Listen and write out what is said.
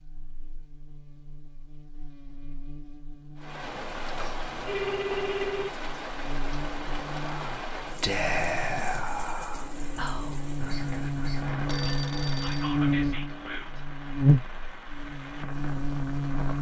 (no speech)